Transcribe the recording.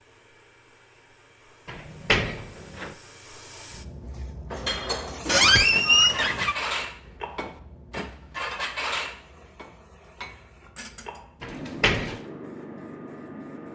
(no speech)